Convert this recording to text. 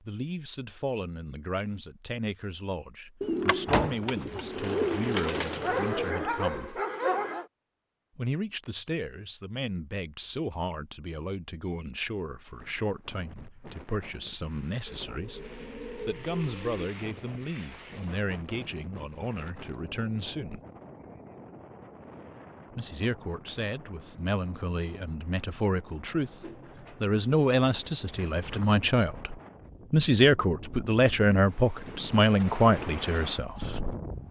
The leaves had fallen in the grounds at 10 Acres Lodge, and stormy winds told wearily that winter had come. When he reached the stairs, the men begged so hard to be allowed to go on shore for a short time to purchase some necessaries, that Gun's brother gave them leave, and they're engaging on honour to return soon. Mrs. Eyrecourt said, with melancholy and metaphorical truth, "There is no elasticity left in my child." Mrs. Eyrecourt put the letter in her pocket, smiling quietly to herself.